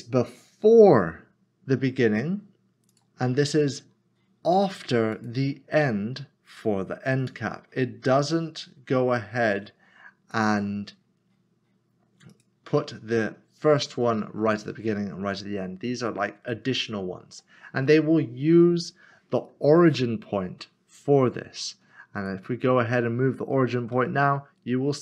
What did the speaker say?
before the beginning, and this is after the end for the end cap. It doesn't go ahead and put the first one right at the beginning and right at the end. These are like additional ones, and they will use the origin point for this. And if we go ahead and move the origin point now, you will